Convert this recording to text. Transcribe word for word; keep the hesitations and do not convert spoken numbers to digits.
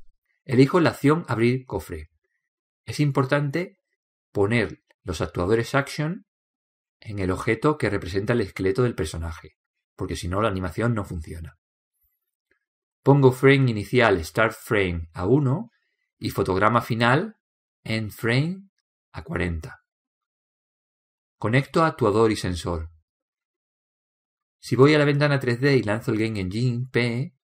Elijo la acción abrir cofre. Es importante poner los actuadores action en el objeto que representa el esqueleto del personaje, porque si no la animación no funciona. Pongo frame inicial start frame a uno y fotograma final end frame a cuarenta. Conecto actuador y sensor. Si voy a la ventana tres D y lanzo el Game Engine P,